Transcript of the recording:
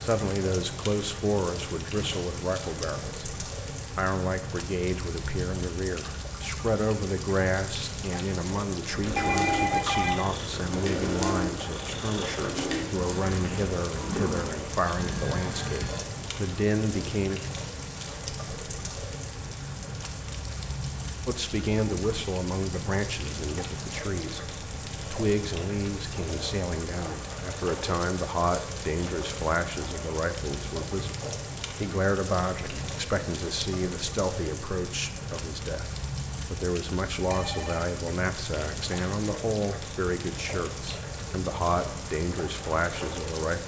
Suddenly those close forests would bristle with rifle barrels. Iron-like brigades would appear in the rear. Spread over the grass and in among the tree trunks, you could see knots and moving lines of skirmishers who were running hither and thither and firing at the landscape. The din became... Bullets began to whistle among the branches and nip at the trees. Twigs and leaves came sailing down. After a time, the hot, dangerous flashes of the rifles were visible. He glared about him, expecting to see the stealthy approach of his death. But there was much loss of valuable knapsacks and, on the whole, very good shirts. And the hot, dangerous flashes of the rifles